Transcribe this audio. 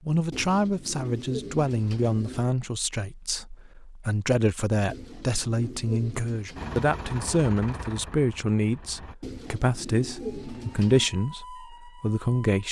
one of a tribe of savages dwelling beyond the financial straits, and dreaded for their desolating incursion. Adapting sermons to the spiritual needs, capacities and conditions of the congregation.